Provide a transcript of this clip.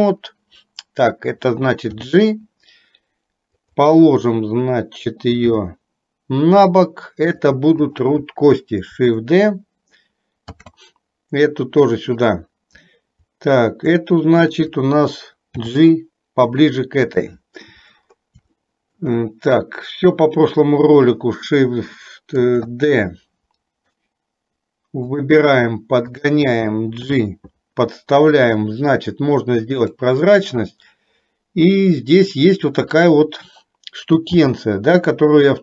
Вот. Так, это значит G. Положим, значит, ее на бок. Это будут root кости. Shift-D. Эту тоже сюда. Так, эту, значит, у нас G поближе к этой. Так, все по прошлому ролику. Shift-D. Выбираем, подгоняем G. Подставляем. Значит, можно сделать прозрачность. И здесь есть вот такая вот штукенция, да, которую я